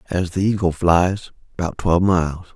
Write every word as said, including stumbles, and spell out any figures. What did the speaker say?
as the eagle flies about twelve miles.